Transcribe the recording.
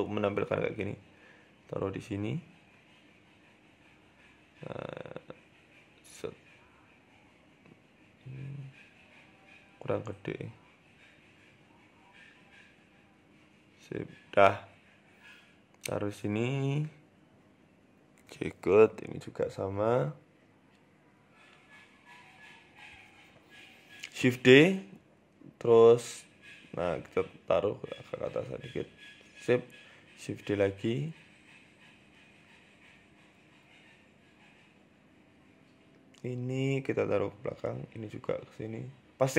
menampilkan kayak gini. Taruh di sini. Kurang gede. Sip, dah. Taruh sini. Jeket ini juga sama. Shift D. Terus nah kita taruh ke atas sedikit. Sip. Shift D lagi. Ini kita taruh ke belakang. Ini juga ke sini. Pasti